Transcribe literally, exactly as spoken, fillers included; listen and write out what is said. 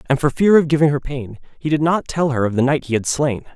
and for fear of giving her pain, he did not tell her of the knight he had slain.